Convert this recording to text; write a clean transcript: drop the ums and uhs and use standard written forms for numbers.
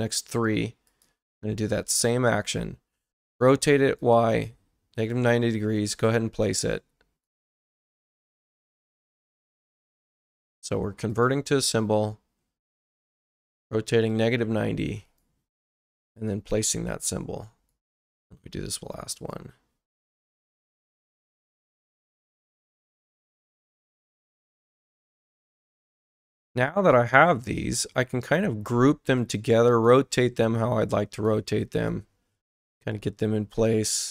next 3. I'm going to do that same action. Rotate it Y, negative 90 degrees. Go ahead and place it. So we're converting to a symbol, rotating negative 90, and then placing that symbol. We do this last one. Now that I have these, I can kind of group them together, rotate them how I'd like to rotate them, kind of get them in place.